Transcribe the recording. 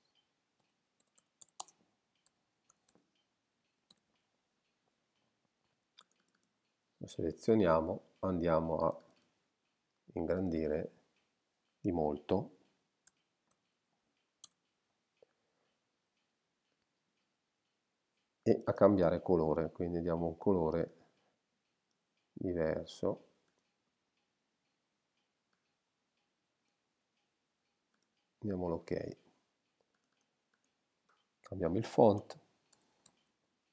Lo selezioniamo, andiamo a ingrandire di molto. E a cambiare colore, quindi diamo un colore diverso. Diamo l'ok. Cambiamo il font.